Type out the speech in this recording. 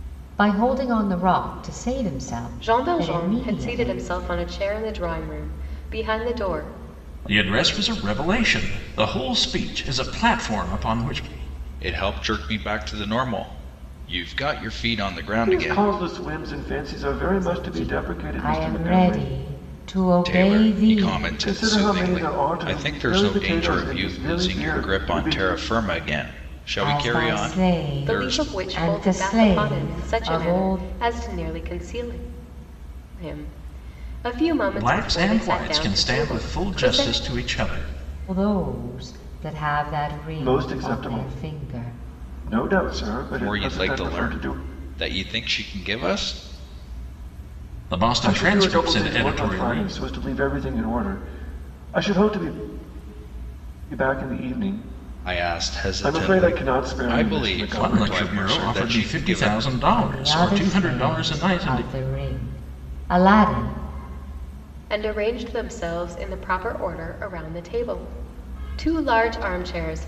By holding on the rock to save himself, Jean Valjean had seated himself on a chair in the drawing room, behind the door. The address was a revelation. The whole speech is a platform upon which... It helped jerk me back to the normal. You've got your feet on the ground again. These causeless whims and fancies are very much to be deprecated, Mr. Montgomery. I am ready to obey Taylor, thee. He commented soothingly. I think there's no danger of you losing your grip on terra firma again. Shall we carry on? The leaf of which folded back upon him in such a manner as to nearly conceal him. A few moments blacks and whites can stand with full justice to each other. Those that have that ring most acceptable on their finger. No doubt, sir, but more you'd like to learn that you think she can give us? The Boston transcripts in editorial so as to leave everything in order. I should hope to be back in the evening. I asked hesitantly. I'm afraid I cannot spare you. I believe one lecture bureau offered me $50,000 or $200 a night and the ring. Aladdin. And arranged themselves in the proper order around the table. 2 large armchairs